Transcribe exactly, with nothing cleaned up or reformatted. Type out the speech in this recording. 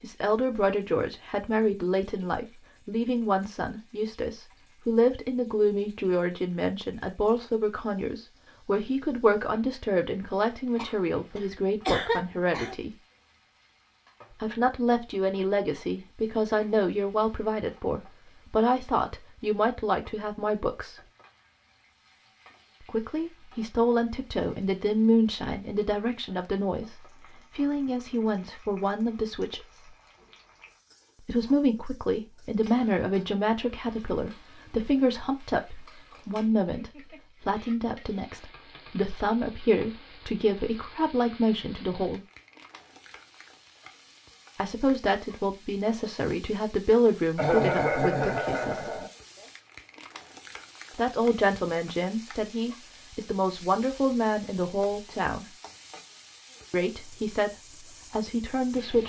His elder brother George had married late in life, leaving one son, Eustace, who lived in the gloomy Georgian mansion at Bolsover-Conyers, where he could work undisturbed in collecting material for his great book on heredity. "I've not left you any legacy, because I know you're well provided for, but I thought you might like to have my books." Quickly he stole on tiptoe in the dim moonshine in the direction of the noise, feeling as he went for one of the switches. It was moving quickly, in the manner of a geometric caterpillar, the fingers humped up one moment, flattened out the next. The thumb appeared to give a crab-like motion to the whole. "I suppose that it will be necessary to have the billiard room fitted up with bookcases." "That old gentleman, Jim," said he, "is the most wonderful man in the whole town." "Great," he said, as he turned the switch